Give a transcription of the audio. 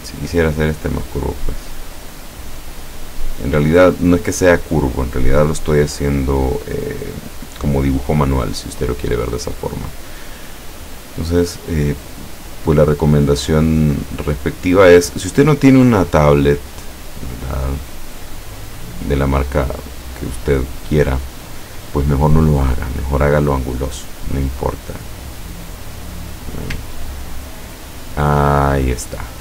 Si quisiera hacer este más curvo, pues en realidad no es que sea curvo, en realidad lo estoy haciendo como dibujo manual, si usted lo quiere ver de esa forma. Entonces pues la recomendación respectiva es, si usted no tiene una tablet, ¿verdad?, de la marca que usted quiera, pues mejor no lo haga, mejor hágalo anguloso, no importa. Ahí está.